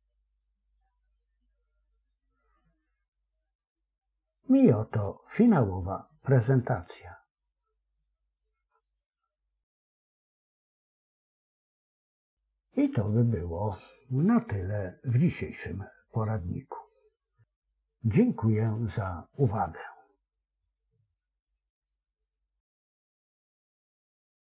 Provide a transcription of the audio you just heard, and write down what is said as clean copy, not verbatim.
I oto finałowa prezentacja. I to by było na tyle w dzisiejszym poradniku. Dziękuję za uwagę.